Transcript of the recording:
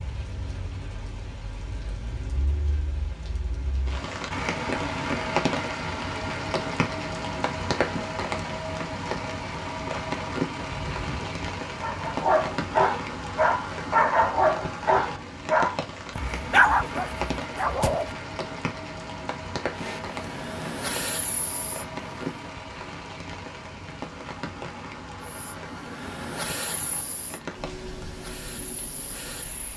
(no speech)